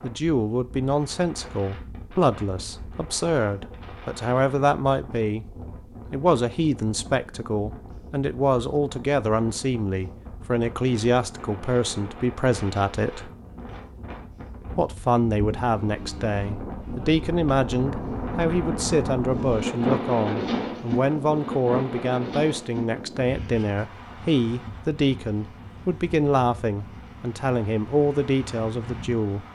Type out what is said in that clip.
The duel would be nonsensical, bloodless, absurd, but however that might be, it was a heathen spectacle, and it was altogether unseemly for an ecclesiastical person to be present at it. What fun they would have next day! The deacon imagined how he would sit under a bush and look on, and when Von Koren began boasting next day at dinner, he, the deacon, would begin laughing and telling him all the details of the duel,